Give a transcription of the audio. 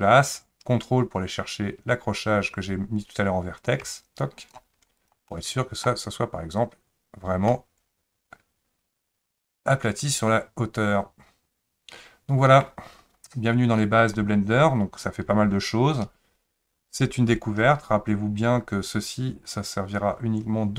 place. CTRL pour aller chercher l'accrochage que j'ai mis tout à l'heure en vertex. Toc. Pour être sûr que ça soit par exemple vraiment aplati sur la hauteur. Donc voilà. Bienvenue dans les bases de Blender. Donc ça fait pas mal de choses. C'est une découverte. Rappelez-vous bien que ceci, ça servira uniquement